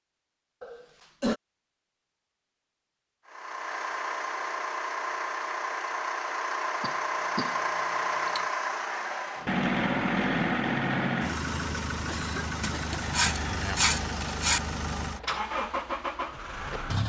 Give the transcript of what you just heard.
(no speech)